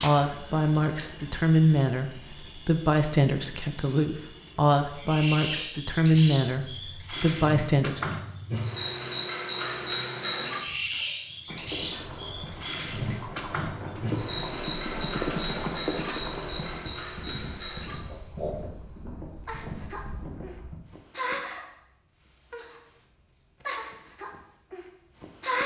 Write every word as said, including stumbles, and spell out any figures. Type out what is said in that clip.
awed by Mark's determined manner. The bystanders kept aloof, awed by Mark's determined manner. The bystanders.